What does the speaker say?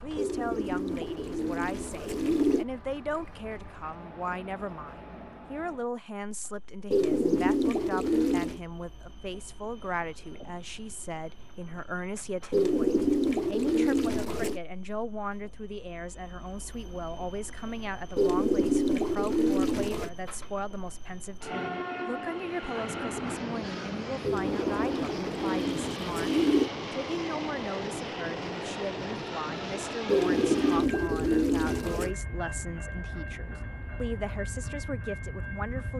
Please tell the young ladies what I say, and if they don't care to come, why, never mind. Here a little hand slipped into his, and Beth looked up at him with a face full of gratitude as she said, in her earnest yet timid voice. Amy chirped like a cricket, and Jill wandered through the airs at her own sweet will, always coming out at the wrong place with a croak or a quaver that spoiled the most pensive tune. Look under your pillows Christmas morning, and you will find a guidebook, replied Mrs. March. Taking no more notice of her than if she had been a fly, Mr. Lawrence talked on about Laurie's lessons and teachers. That her sisters were gifted with wonderful